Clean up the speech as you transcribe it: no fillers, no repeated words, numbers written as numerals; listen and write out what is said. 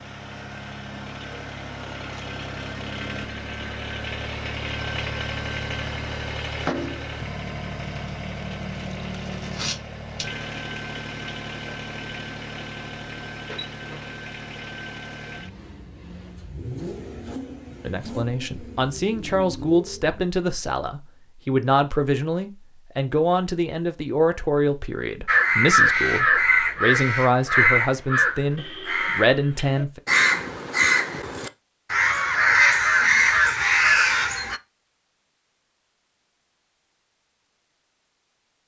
An explanation. On seeing Charles Gould step into the sala, he would nod provisionally and go on to the end of the oratorial period. Mrs. Gould, raising her eyes to her husband's thin, red and tan face.